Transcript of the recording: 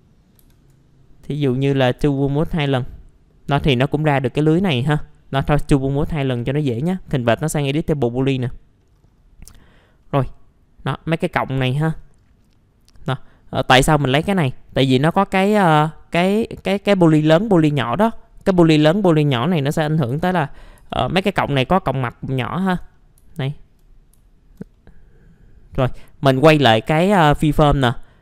Thí dụ như là turbo mode 2 lần. Đó thì nó cũng ra được cái lưới này ha. Đó thôi, turbo mode 2 lần cho nó dễ nhá. Convert nó sang editable boolean nè. Rồi. Đó, mấy cái cộng này ha. Đó. Tại sao mình lấy cái này? Tại vì nó có cái boolean lớn, boolean nhỏ đó. Cái boolean lớn, boolean nhỏ này nó sẽ ảnh hưởng tới là mấy cái cộng này có cộng mặt cộng nhỏ ha. Này. Rồi, mình quay lại cái freeform nè.